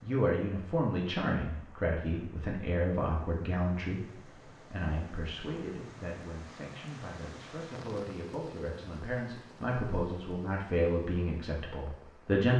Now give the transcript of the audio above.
"You are uniformly charming," cried he, with an air of awkward gallantry, "and I am persuaded that when sanctioned by the express authority of both your excellent parents, my proposals will not fail of being acceptable." The